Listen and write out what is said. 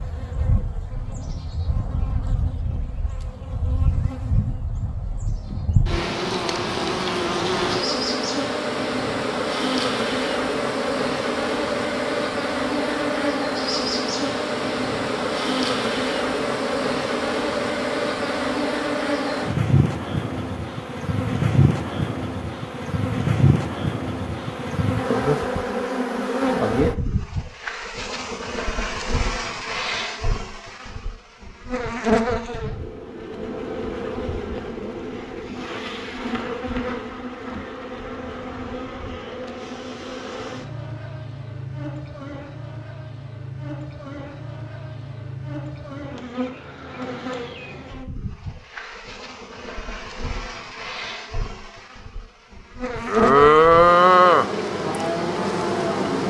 (no speech)